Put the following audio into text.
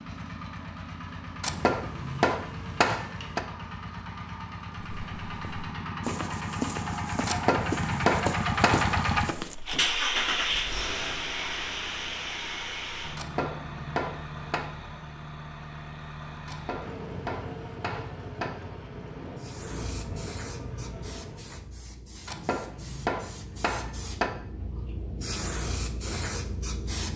(no speech)